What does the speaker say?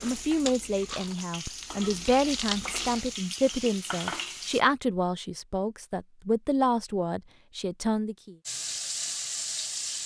I'm a few minutes late anyhow, and there's barely time to stamp it and slip it in, sir. She acted while she spoke, so that with the last word she had turned the key.